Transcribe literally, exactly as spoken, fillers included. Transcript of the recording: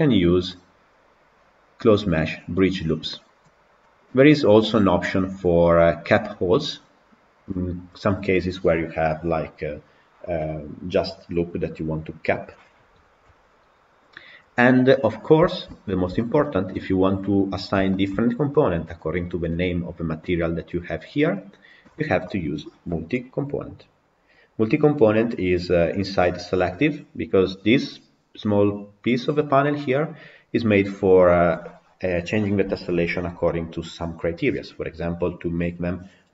can use close mesh bridge loops. There is also an option for uh, cap holes. In some cases where you have like a, uh, just loop that you want to cap. And uh, of course, the most important, if you want to assign different components according to the name of the material that you have here, you have to use multi-component. Multi-component is uh, inside selective, because this small piece of the panel here is made for uh, uh, changing the tessellation according to some criteria. For example, to make them